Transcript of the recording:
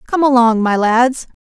Come along, my lads.